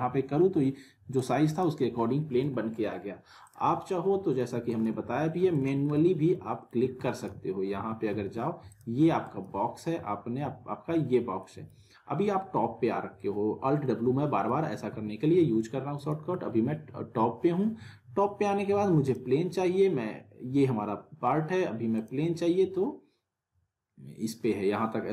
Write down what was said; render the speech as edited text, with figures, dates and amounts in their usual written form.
यहाँ पे करूँ तो जो साइज था उसके अकॉर्डिंग प्लेन बन के आ गया। आप चाहो तो जैसा कि हमने बताया भी है, मैनुअली भी आप क्लिक कर सकते हो। यहाँ पे अगर जाओ, ये आपका बॉक्स है, आपका ये बॉक्स है। अभी आप टॉप पे आ रखे हो, Alt W में बार बार ऐसा करने के लिए यूज कर रहा हूँ शॉर्टकट। अभी मैं टॉप पे हूँ। टॉप पे आने के बाद मुझे प्लेन चाहिए, ये हमारा पार्ट है, अभी मैं प्लेन चाहिए तो इस पे है, यहाँ तक